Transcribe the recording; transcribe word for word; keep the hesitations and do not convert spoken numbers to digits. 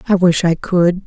I wish I could.